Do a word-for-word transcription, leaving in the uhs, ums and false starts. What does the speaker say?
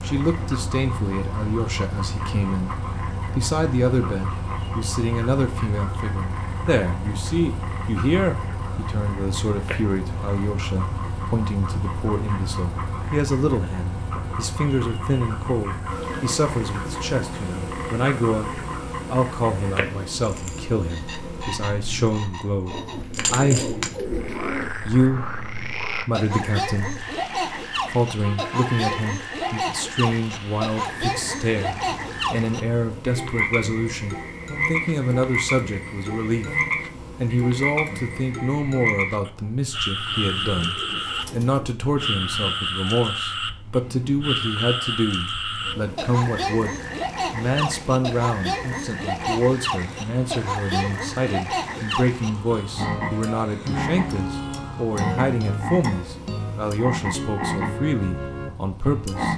She looked disdainfully at Alyosha as he came in. Beside the other bed was sitting another female figure. "There, you see, you hear?" He turned with a sort of fury to Alyosha, pointing to the poor imbecile. "He has a little hand. His fingers are thin and cold. He suffers with his chest, you know. When I go up, I'll call him out myself and kill him." His eyes shone and glowed. "I... you..." muttered the captain, faltering, looking at him with a strange, wild, fixed stare, and an air of desperate resolution. Thinking of another subject was a relief, and he resolved to think no more about the mischief he had done, and not to torture himself with remorse, but to do what he had to do, let come what would. The man spun round instantly towards her and answered her in an excited and breaking voice. "You were not at Grushenka's, or in hiding at Foma's." Alyosha spoke so freely, on purpose,